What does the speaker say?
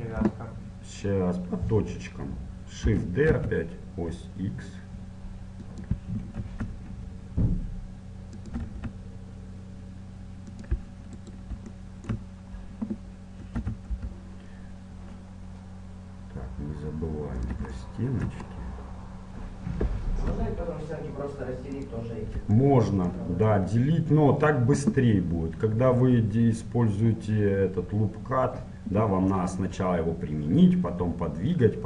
Сейчас по точечкам. Shift-D опять, ось X. Так, не забываем пластиночки. Можно потом все-таки просто разделить тоже эти? Можно, да, делить, но так быстрее будет. Когда вы используете этот лупкат, да, вам надо сначала его применить, потом подвигать.